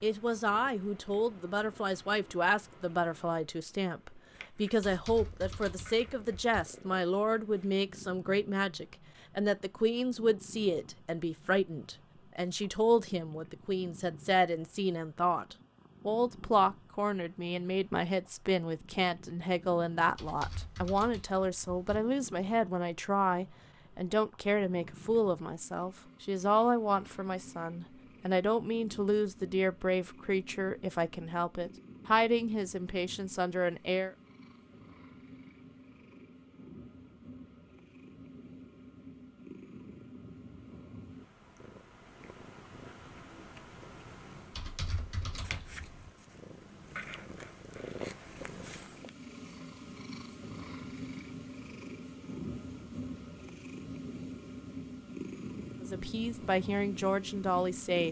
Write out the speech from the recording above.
It was I who told the butterfly's wife to ask the butterfly to stamp, because I hoped that for the sake of the jest my lord would make some great magic, and that the queens would see it and be frightened. And she told him what the queens had said and seen and thought. Old Plock cornered me and made my head spin with Cant and Hegel and that lot. I want to tell her so, but I lose my head when I try, and don't care to make a fool of myself. She is all I want for my son, and I don't mean to lose the dear brave creature if I can help it. Hiding his impatience under an air appeased by hearing George and Dolly say,